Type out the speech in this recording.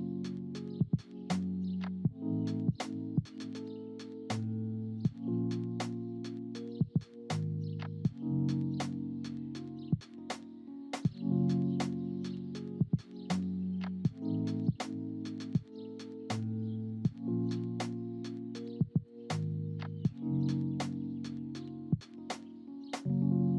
(no speech)